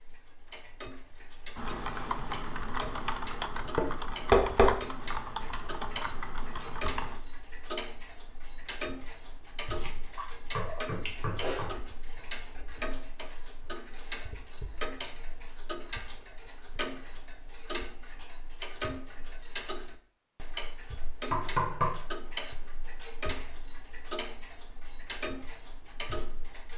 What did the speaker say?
(no speech)